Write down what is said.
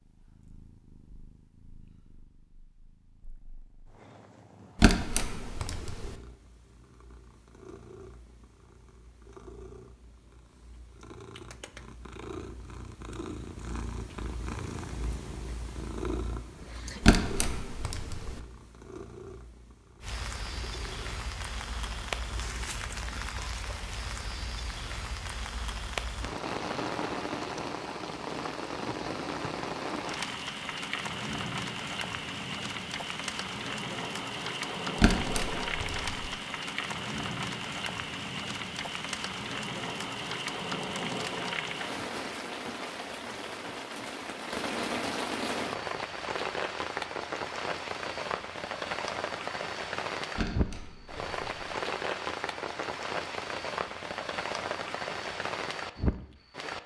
(no speech)